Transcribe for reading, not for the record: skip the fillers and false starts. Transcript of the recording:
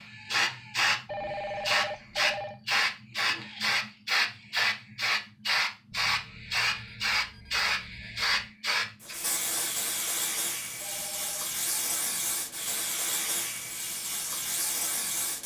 (no speech)